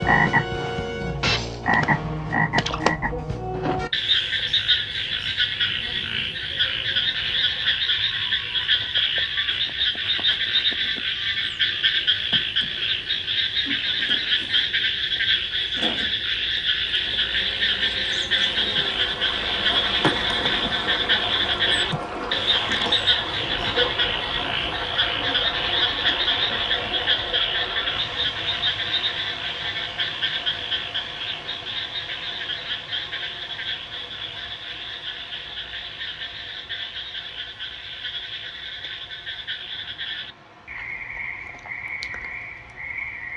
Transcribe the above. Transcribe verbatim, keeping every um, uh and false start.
(no speech)